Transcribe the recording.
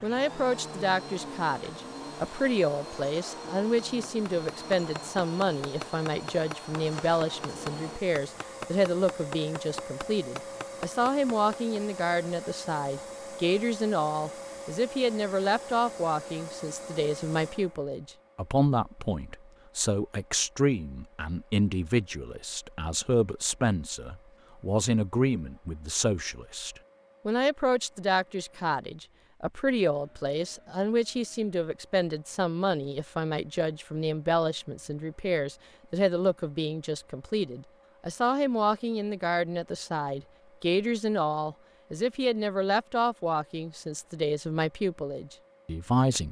When I approached the doctor's cottage, a pretty old place, on which he seemed to have expended some money, if I might judge from the embellishments and repairs that had the look of being just completed, I saw him walking in the garden at the side, gaiters and all, as if he had never left off walking since the days of my pupilage. Upon that point, so extreme an individualist as Herbert Spencer was in agreement with the socialist. When I approached the doctor's cottage, a pretty old place, on which he seemed to have expended some money, if I might judge from the embellishments and repairs that had the look of being just completed, I saw him walking in the garden at the side, gaiters and all, as if he had never left off walking since the days of my pupilage. Devising